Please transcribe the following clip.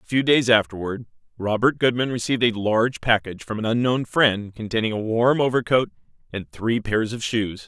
A few days afterward, Robert Goodman received a large package from an unknown friend containing a warm overcoat and 3 pairs of shoes.